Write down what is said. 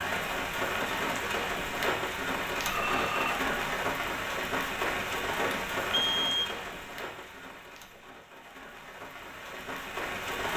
(no speech)